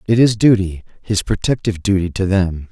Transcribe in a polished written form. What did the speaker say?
It is duty, his protective duty to them.